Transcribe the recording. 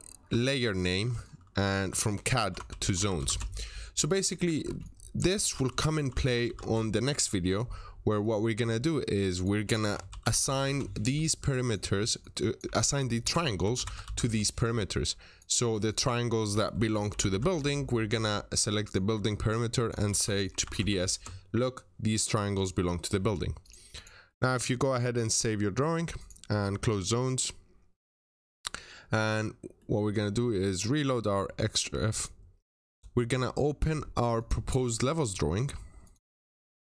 layer name and from CAD to zones. So basically this will come in play on the next video, where what we're gonna do is we're gonna assign these perimeters to assign the triangles to these perimeters. So the triangles that belong to the building, we're gonna select the building perimeter and say to PDS, look, these triangles belong to the building. Now if you go ahead and save your drawing and close zones, and what we're gonna do is reload our XREF, we're gonna open our proposed levels drawing,